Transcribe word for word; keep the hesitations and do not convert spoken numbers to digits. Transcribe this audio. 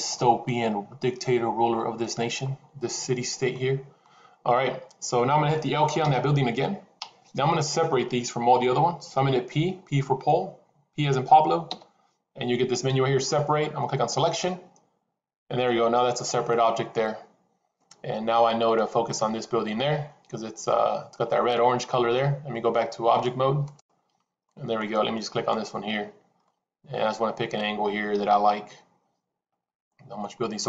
still being dictator, ruler of this nation, this city-state here. All right, so now I'm gonna hit the L key on that building again. Now I'm gonna separate these from all the other ones. So I'm gonna hit P, P for Pole, P as in Pablo, and you get this menu right here, separate. I'm gonna click on selection, and there you go. Now that's a separate object there. And now I know to focus on this building there because it's, uh, it's got that red orange color there. Let me go back to object mode. And there we go. Let me just click on this one here. And I just want to pick an angle here that I like. Not much building. So